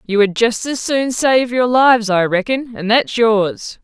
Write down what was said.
You would just as soon save your lives, I reckon, and that's yours.